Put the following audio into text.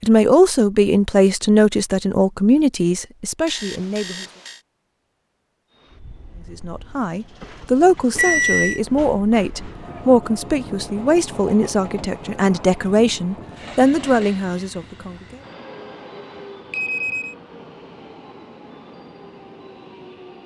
It may also be in place to notice that in all communities, especially in neighborhoods where is not high, the local sanctuary is more ornate, more conspicuously wasteful in its architecture and decoration than the dwelling houses of the congregation.